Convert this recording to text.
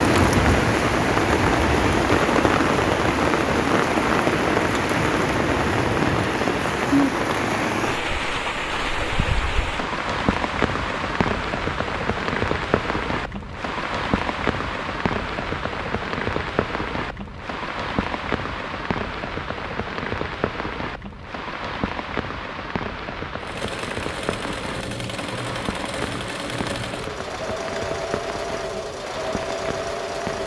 (no speech)